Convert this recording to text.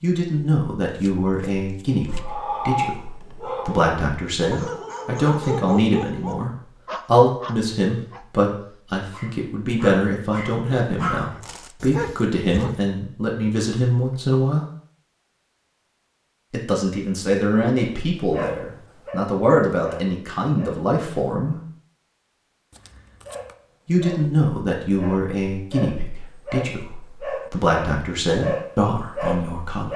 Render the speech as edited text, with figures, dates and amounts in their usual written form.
You didn't know that you were a guinea pig, did you? The black doctor said. I don't think I'll need him anymore. I'll miss him, but I think it would be better if I don't have him now. Be good to him and let me visit him once in a while. It doesn't even say there are any people there. Not a word about any kind of life form. You didn't know that you were a guinea pig, did you? The black doctor said. Star on your collar.